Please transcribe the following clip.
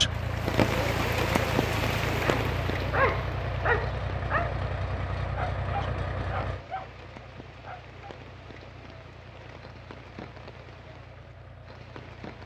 (no speech)